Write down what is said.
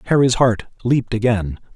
Harry's heart leaped again,